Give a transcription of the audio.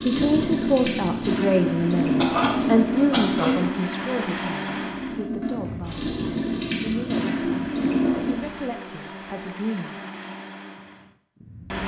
He turned his horse out to graze in a meadow, and threw himself on some straw he found, with the dog by his side, when the rain came on, he recollecting as a dream.